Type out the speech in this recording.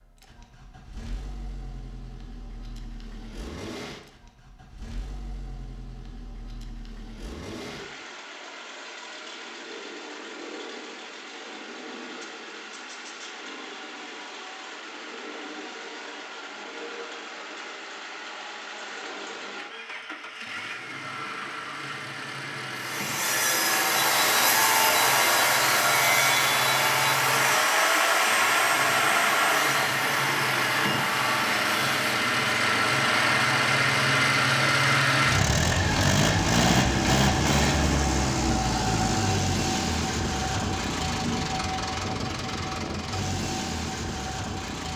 (no speech)